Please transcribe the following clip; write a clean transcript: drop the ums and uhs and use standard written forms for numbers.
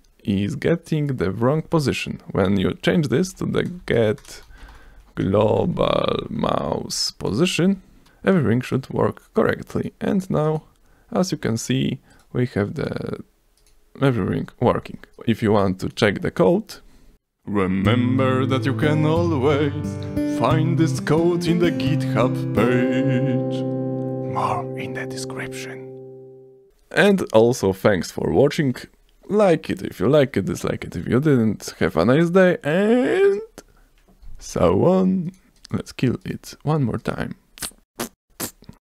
is getting the wrong position. When you change this to the get global mouse position, everything should work correctly. And now, as you can see, we have everything working. If you want to check the code, remember that you can always find this code in the GitHub page. More in the description. And also thanks for watching. Like it if you like it, dislike it if you didn't. Have a nice day and so on. Let's kill it one more time.